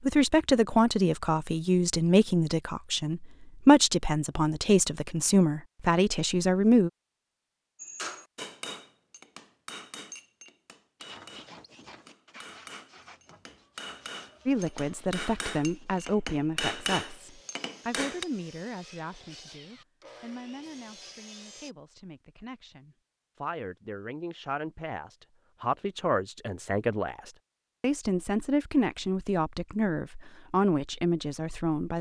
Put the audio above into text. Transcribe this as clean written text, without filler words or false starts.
With respect to the quantity of coffee used in making the decoction, much depends upon the taste of the consumer. Fatty tissues are removed. Three liquids that affect them as opium affects us. I've ordered a meter as you asked me to do, and my men are now stringing the cables to make the connection. Fired their ringing shot and passed, hotly charged and sank at last. Placed in sensitive connection with the optic nerve, on which images are thrown by